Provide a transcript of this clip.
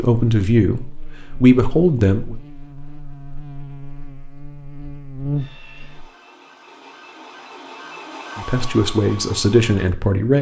open to view, we behold them. Tempestuous waves of sedition and party rage.